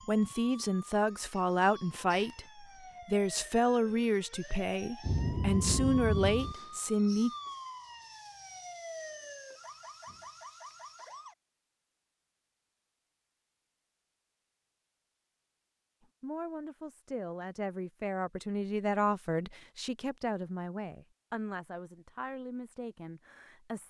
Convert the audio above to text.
When thieves and thugs fall out and fight, there's fell arrears to pay, and soon or late, sin meets. More wonderful still, at every fair opportunity that offered, she kept out of my way. Unless I was entirely mistaken, a